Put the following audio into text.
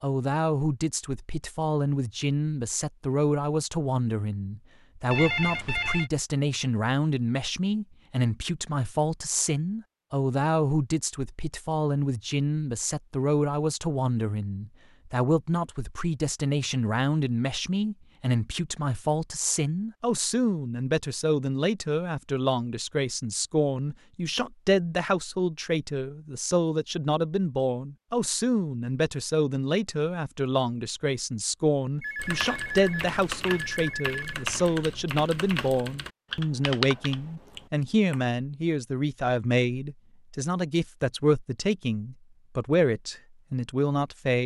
O thou who didst with pitfall and with gin beset the road I was to wander in, thou wilt not with predestination round enmesh me, and impute my fault to sin? O thou who didst with pitfall and with gin beset the road I was to wander in, thou wilt not with predestination round enmesh me, and impute my fault to sin? Oh, soon, and better so than later, after long disgrace and scorn, you shot dead the household traitor, the soul that should not have been born. Oh, soon, and better so than later, after long disgrace and scorn, you shot dead the household traitor, the soul that should not have been born. No waking, and here, man, here's the wreath I have made. 'Tis not a gift that's worth the taking, but wear it, and it will not fade.